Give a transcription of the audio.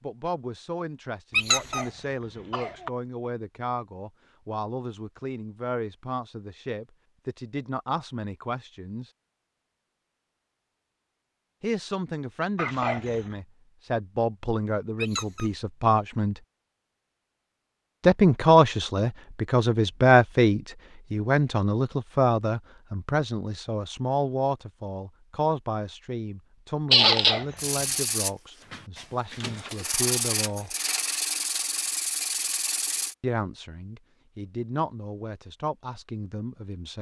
But Bob was so interested in watching the sailors at work stowing away the cargo while others were cleaning various parts of the ship that he did not ask many questions. "Here's something a friend of mine gave me," said Bob, pulling out the wrinkled piece of parchment. Stepping cautiously because of his bare feet, he went on a little further and presently saw a small waterfall caused by a stream tumbling over a little ledge of rocks and splashing into a pool below. Answering, he did not know where to stop asking them of himself.